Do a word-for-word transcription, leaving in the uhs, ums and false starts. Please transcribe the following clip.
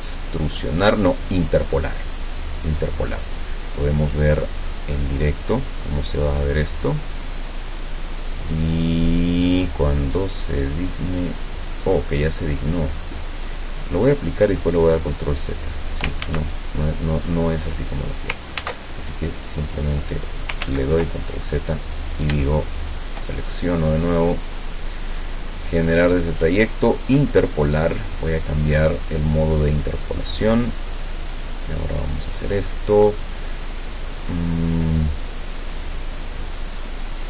extrusionar, no, interpolar. Interpolar. Podemos ver en directo cómo se va a ver esto. Y cuando se digne... Oh, que ya se dignó. Lo voy a aplicar y después lo voy a dar control Z. Sí, no, no, no, no es así como lo quiero. Así que simplemente le doy control Z y digo, selecciono de nuevo, generar desde trayecto, interpolar. Voy a cambiar el modo de interpolación. Y ahora vamos a hacer esto. Mm.